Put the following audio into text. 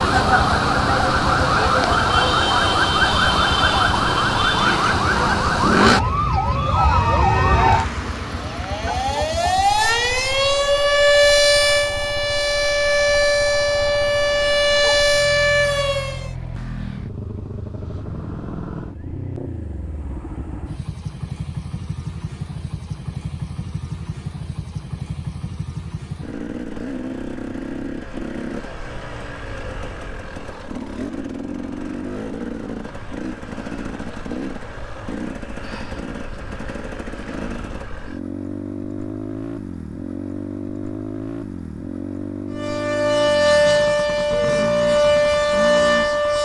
(no speech)